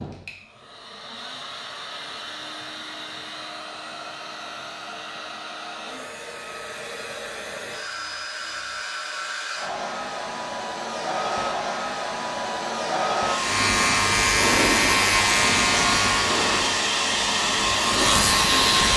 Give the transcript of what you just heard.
(no speech)